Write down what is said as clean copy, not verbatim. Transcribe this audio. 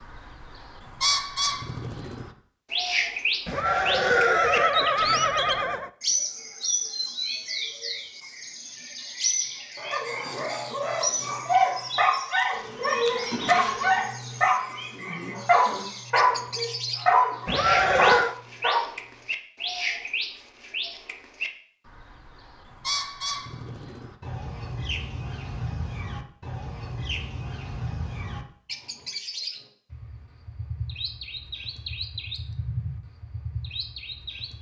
(no speech)